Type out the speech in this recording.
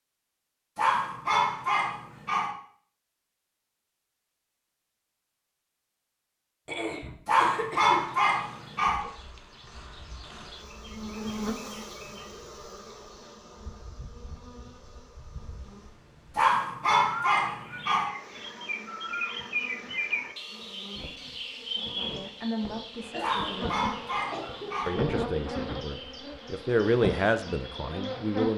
And then love this. Very interesting. If there really has been a climb, we will